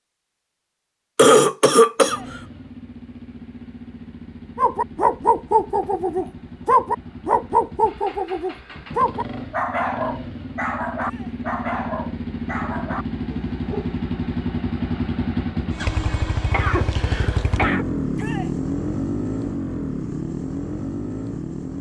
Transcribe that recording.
(no speech)